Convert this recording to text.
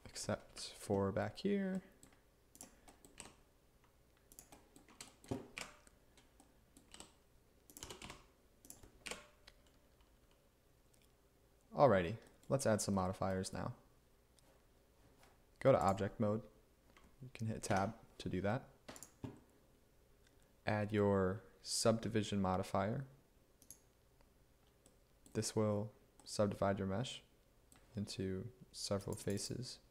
except for back here. Alrighty, let's add some modifiers now. Go to object mode. You can hit tab to do that. Add your subdivision modifier. This will subdivide your mesh into several faces